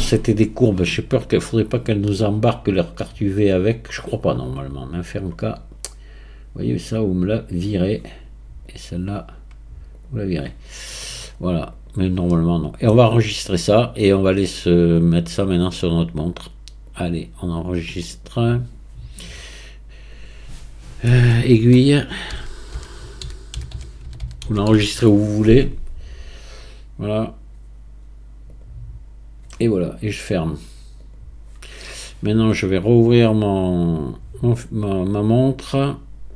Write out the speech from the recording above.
C'était des courbes, j'ai peur qu'il ne faudrait pas qu'elles nous embarquent leur carte UV avec, je crois pas normalement, mais enfin en cas, vous voyez ça, vous me la virez, et celle-là, vous la virez. Voilà, mais normalement non. Et on va enregistrer ça, et on va aller se mettre ça maintenant sur notre montre. Allez, on enregistre. Aiguille. Vous l'enregistrez où vous voulez. Voilà. Et voilà, et je ferme. Maintenant, je vais rouvrir ma montre.